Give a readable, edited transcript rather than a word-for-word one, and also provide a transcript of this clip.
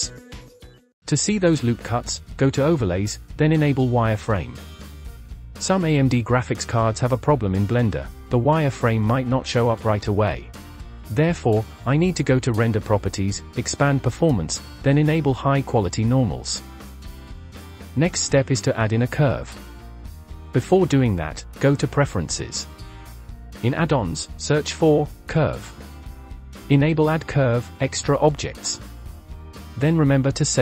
To see those loop cuts, go to Overlays, then enable Wireframe. Some AMD graphics cards have a problem in Blender, the wireframe might not show up right away. Therefore, I need to go to Render Properties, expand Performance, then enable High Quality Normals. Next step is to add in a curve. Before doing that, go to Preferences. In Add-ons, search for Curve. Enable Add Curve, Extra Objects. Then remember to save